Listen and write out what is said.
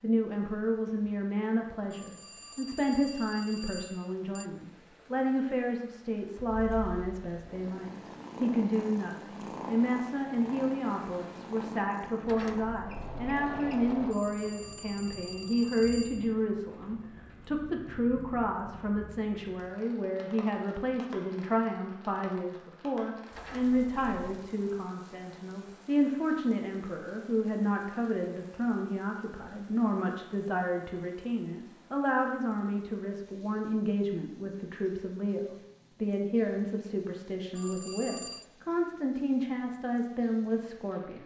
The new emperor was a mere man of pleasure, and spent his time in personal enjoyment, letting affairs of state slide on as best they might. He could do nothing. Emesa and Heliopolis were sacked before his eyes, and after an inglorious campaign he hurried into Jerusalem, took the true cross from its sanctuary, where he had replaced it in triumph 5 years before, and retired to Constantinople. The unfortunate emperor, who had not coveted the throne he occupied, nor much desired to retain it, allowed his army to risk one engagement with the troops of Leo, the adherents of superstition with whips. Constantine chastised them with scorpions.